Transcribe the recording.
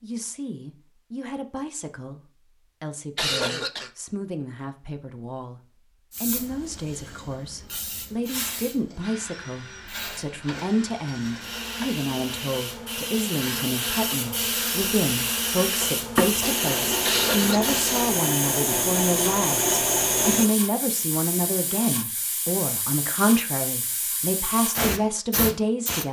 You see, you had a bicycle, Elsie put in, smoothing the half-papered wall. And in those days, of course, ladies didn't bicycle, except from end to end, even, I am told, to Islington and Putney. Within, folks sit face to face, who never saw one another before in their lives, and who may never see one another again, or, on the contrary, may pass the rest of their days together.